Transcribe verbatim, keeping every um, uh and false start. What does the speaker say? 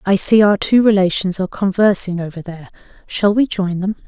I see our two relations are conversing over there. Shall we join them?